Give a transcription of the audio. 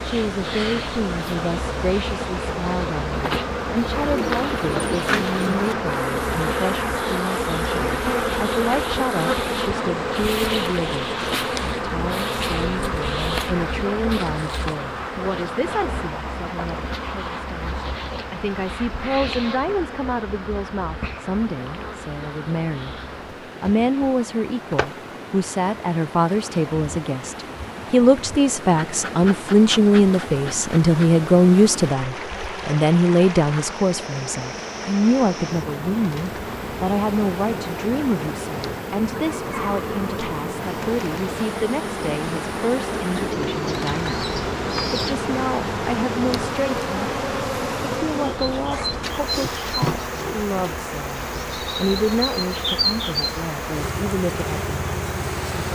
She was very pleased who thus graciously smiled on her, and chattered blithely of this evening mayflowers and the fresh spring sunshine. As the light shot up, she stood clearly revealed, tall, slender woman in a trailing gown of gold. "What is this I see?" said her mother, astonished. "I think I see pearls and diamonds come out of the girl's mouth." Someday, Sarah would marry a man who was her equal, who sat at her father's table as a guest. He looked these facts unflinchingly in the face until he had grown used to them, and then he laid down his course for himself. "I knew I could never win you, that I had no right to dream of you, Sarah." And this was how it came to pass that Bertie received the next day his first invitation to dine out. "But just now I have no strength left. I feel like a lost, hopeless child." He loved Sarah, and he did not wish to conquer his love, even if it had been